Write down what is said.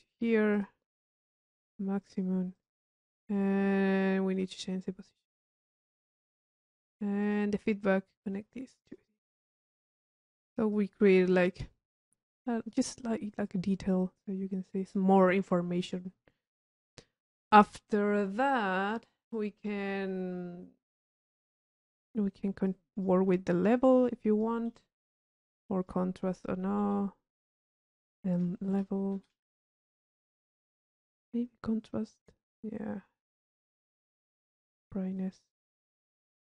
here, maximum, and we need to change the position. And the feedback, connect this to it. So we create like just like a detail, so you can see some more information. After that, we can work with the level if you want, or contrast or no, and level, maybe contrast, yeah, brightness.